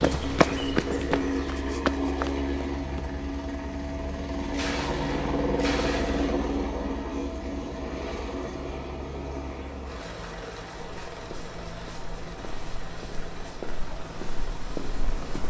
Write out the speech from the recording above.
(no speech)